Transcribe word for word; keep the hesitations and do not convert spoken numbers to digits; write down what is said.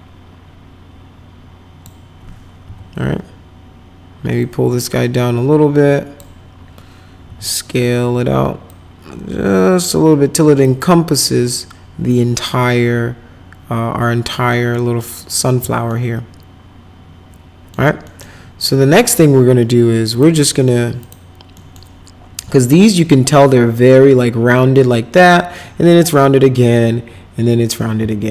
All right. Maybe pull this guy down a little bit. Scale it out just a little bit till it encompasses the entire, uh, our entire little sunflower here. All right. So the next thing we're going to do is we're just going to, because these you can tell they're very like rounded like that, and then it's rounded again, and then it's rounded again.